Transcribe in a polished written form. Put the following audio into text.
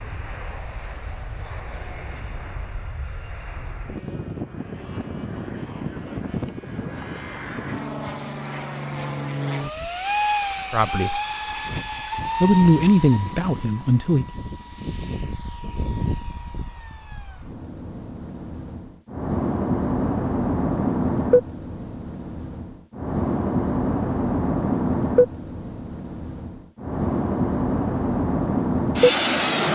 Property. Nobody knew anything about him until he...